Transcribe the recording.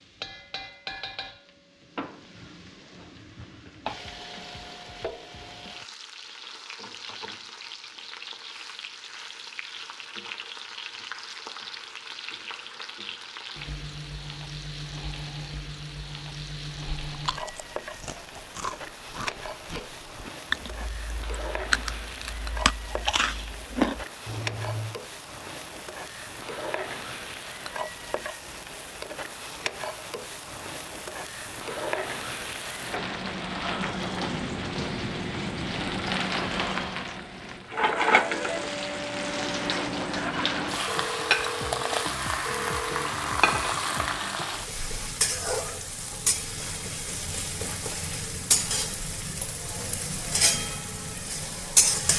(no speech)